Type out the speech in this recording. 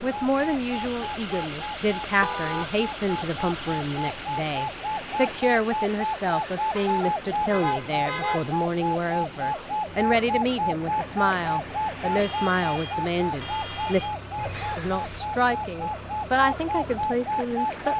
With more than usual eagerness did Catherine hasten to the Pump Room the next day, secure within herself of seeing Mr. Tilney there before the morning were over, and ready to meet him with a smile. But no smile was demanded. Miss is not striking, but I think I could place them in such